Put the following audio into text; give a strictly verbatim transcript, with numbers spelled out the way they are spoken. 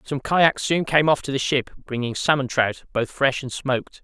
Some kayaks soon came off to the ship, bringing salmon trout, both fresh and smoked.